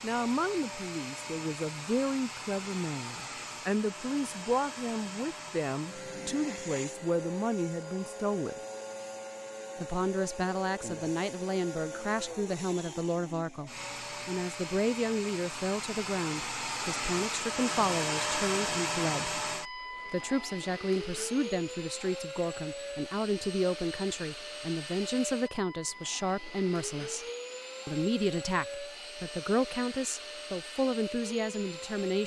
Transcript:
Now, among the police, there was a very clever man, and the police brought him with them to the place where the money had been stolen. The ponderous battle axe of the Knight of Leonberg crashed through the helmet of the Lord of Arkell, and as the brave young leader fell to the ground, his panic-stricken followers turned and fled. The troops of Jacqueline pursued them through the streets of Gorkum and out into the open country, and the vengeance of the Countess was sharp and merciless. An immediate attack, but the girl Countess, though full of enthusiasm and determination,